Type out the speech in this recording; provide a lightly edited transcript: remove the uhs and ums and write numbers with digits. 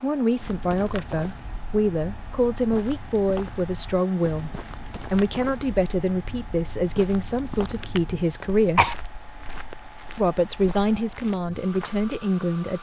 One recent biographer, Wheeler, calls him a weak boy with a strong will, and we cannot do better than repeat this as giving some sort of key to his career. Roberts resigned his command and returned to England at